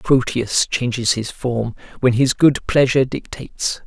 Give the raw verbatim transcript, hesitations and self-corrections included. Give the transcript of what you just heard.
Proteus changes his form when his good pleasure dictates.